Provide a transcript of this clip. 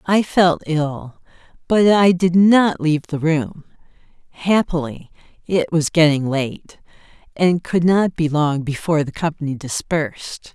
I felt ill, but I did not leave the room. Happily, it was getting late, and could not be long before the company dispersed.